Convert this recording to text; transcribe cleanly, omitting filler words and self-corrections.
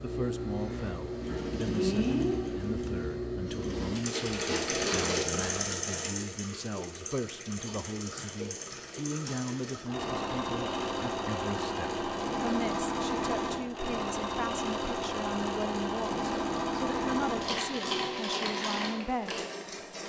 The first wall fell, then the second and the third, until the Roman soldiers, now as mad as the Jews themselves, burst into the holy city, hewing down the defenseless people at every step. From this she took 2 pins and fastened the picture on the wooden walls, so that her mother could see it as she was lying in bed.